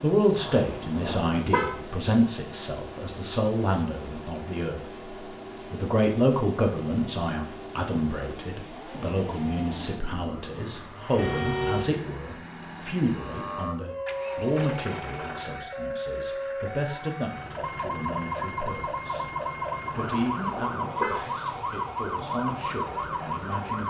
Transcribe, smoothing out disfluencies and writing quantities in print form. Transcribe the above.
The world state in this idea presents itself as the sole landowner of the earth, with the great local governments adumbrated, the local municipalities holding, as it were, feudally under all material substances the best of them for the monetary purpose. But even at that best it falls far short of an imaginable